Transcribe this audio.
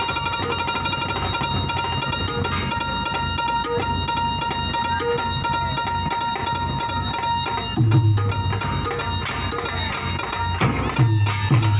(no speech)